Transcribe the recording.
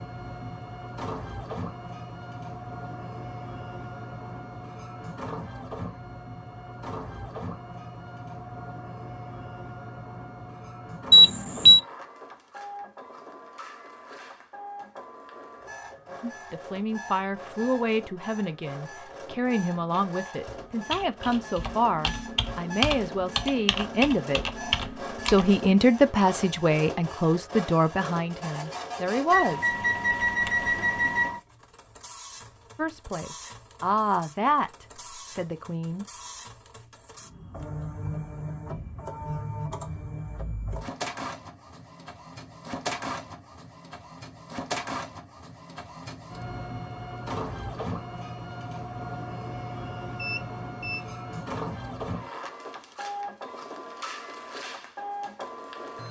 The flaming fire flew away to heaven again, carrying him along with it. "Since I have come so far, I may as well see the end of it." So he entered the passageway and closed the door behind him. There he was. First place. "Ah, that," said the Queen.